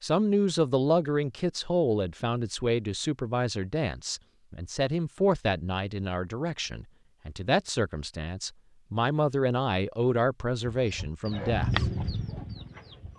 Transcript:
Some news of the lugger in Kit's Hole had found its way to Supervisor Dance and set him forth that night in our direction, and to that circumstance my mother and I owed our preservation from death.